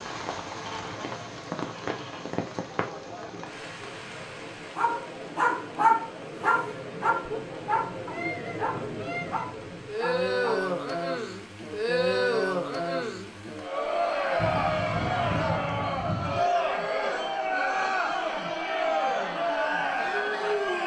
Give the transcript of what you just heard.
(no speech)